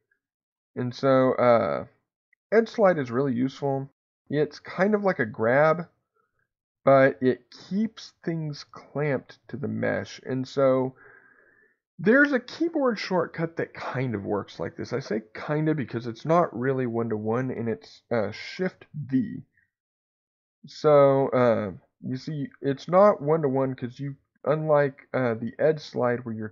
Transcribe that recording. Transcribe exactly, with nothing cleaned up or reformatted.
And so uh, edge slide is really useful. It's kind of like a grab, but it keeps things clamped to the mesh. And so there's a keyboard shortcut that kind of works like this. I say kind of because it's not really one-to-one, and it's uh, Shift V. So uh, you see, it's not one-to-one because you, unlike uh, the edge slide where you're